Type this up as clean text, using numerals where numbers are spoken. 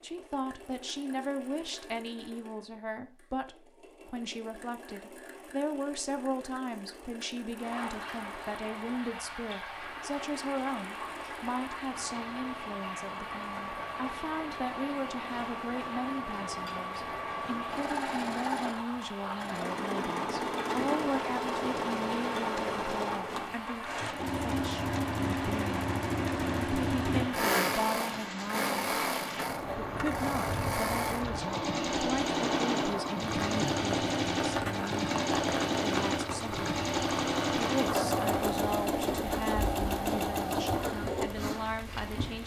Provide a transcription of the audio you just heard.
She thought that she never wished any evil to her, but when she reflected, there were several times when she began to think that a wounded spirit, such as her own, might have some influence of the kind. I found that we were to have a great many passengers, including a more than usual number of ladies. All were evidently near into the floor, and we fish and beer, taking into the bottom of my life, but could not, for that reason, quite forgive his inconvenience and the last supper. For this I resolved to have in revenge. I've been alarmed by the change